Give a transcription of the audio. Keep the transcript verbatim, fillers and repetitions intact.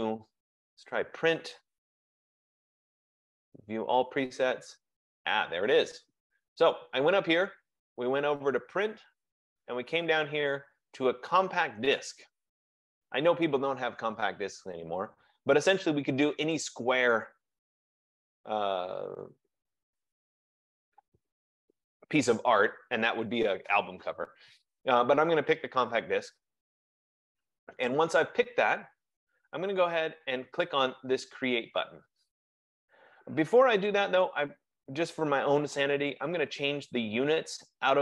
let's try print, view all presets. Ah, there it is. So I went up here, we went over to print, and we came down here to a compact disc. I know people don't have compact discs anymore, but essentially we could do any square uh, piece of art, and that would be an album cover. Uh, but I'm going to pick the compact disc. And once I've picked that, I'm going to go ahead and click on this create button. Before I do that, though, I just for my own sanity, I'm going to change the units out of